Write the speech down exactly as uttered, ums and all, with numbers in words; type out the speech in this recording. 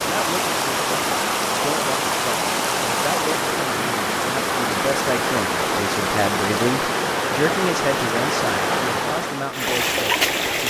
That looks that looks to the best I can, answered Tad bravely, jerking his head to one side, and caused the mountain boy's face to